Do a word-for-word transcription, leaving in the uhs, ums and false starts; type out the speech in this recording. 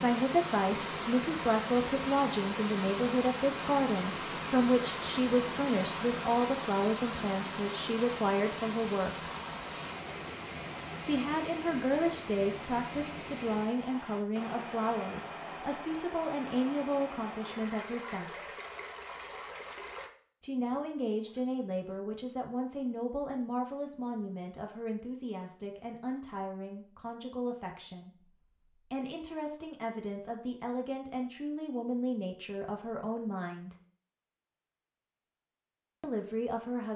By his advice, Missus Blackwell took lodgings in the neighborhood of this garden, from which she was furnished with all the flowers and plants which she required for her work. She had in her girlish days practiced the drawing and coloring of flowers, a suitable and amiable accomplishment of her sex. She now engaged in a labor which is at once a noble and marvelous monument of her enthusiastic and untiring conjugal affection, an interesting evidence of the elegant and truly womanly nature of her own mind. The delivery of her husband